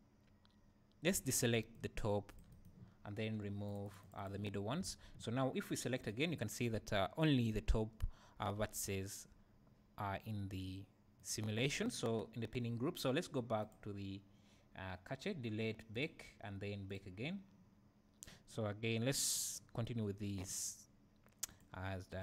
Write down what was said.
Let's deselect the top and then remove the middle ones. So now if we select again, you can see that only the top vertices are in the simulation, so in the pinning group. So let's go back to the cache, delete bake, and then bake again. So again, let's continue with these as